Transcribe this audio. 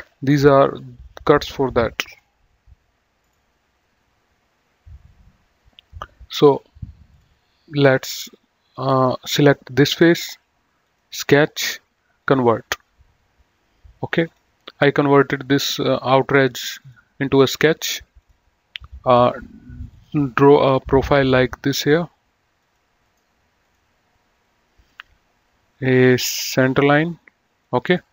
These are cuts for that. So let's select this face, sketch, convert. Okay, I converted this outer edge into a sketch. Draw a profile like this here, a center line. Okay,